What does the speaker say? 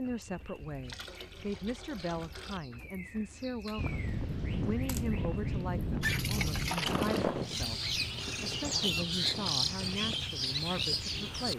In their separate way, gave Mr. Bell a kind and sincere welcome, winning him over to like them almost in spite of himself, especially when he saw how naturally Margaret took her place